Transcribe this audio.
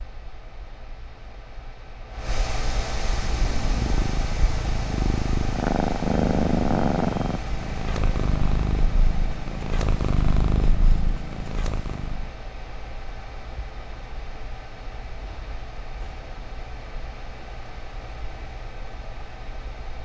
(no speech)